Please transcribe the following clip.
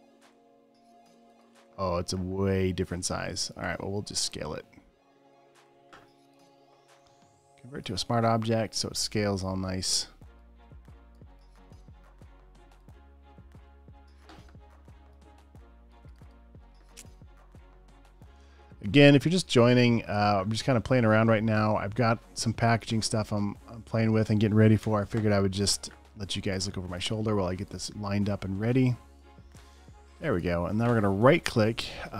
Oh, it's a way different size. All right, well, we'll just scale it. Convert to a smart object so it scales all nice. Again, if you're just joining, I'm just kind of playing around right now. I've got some packaging stuff I'm playing with and getting ready for. I figured I would just let you guys look over my shoulder while I get this lined up and ready. There we go. And then we're going to right click,